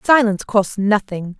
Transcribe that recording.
Silence costs nothing.